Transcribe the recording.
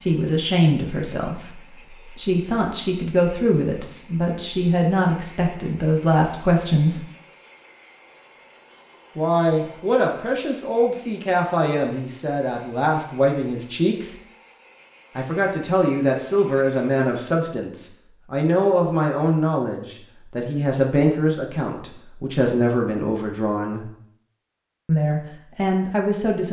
She was ashamed of herself. She thought she could go through with it, but she had not expected those last questions. "Why, what a precious old sea calf I am," he said at last, wiping his cheeks. "I forgot to tell you that Silver is a man of substance. I know of my own knowledge that he has a banker's account, which has never been overdrawn." And I was so disappointed